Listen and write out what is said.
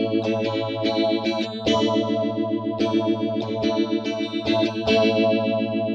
(no speech)